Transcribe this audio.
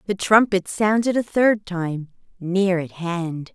The trumpet sounded a third time, near at hand.